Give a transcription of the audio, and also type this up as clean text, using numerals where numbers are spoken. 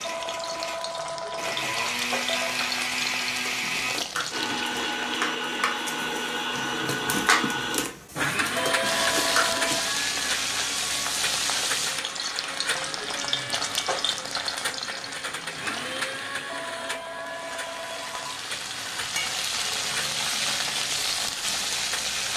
(no speech)